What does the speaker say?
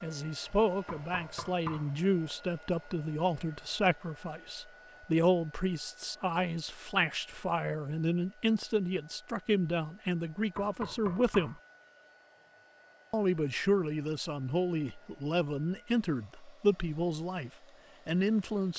As he spoke, a backsliding Jew stepped up to the altar to sacrifice. The old priest's eyes flashed fire, and in an instant he had struck him down, and the Greek officer with him. Slowly but surely this unholy leaven entered the people's life, and influenced